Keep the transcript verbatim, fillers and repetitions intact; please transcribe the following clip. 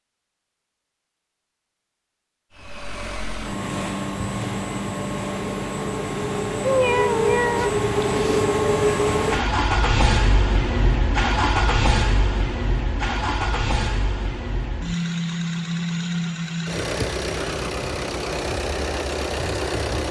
(no speech)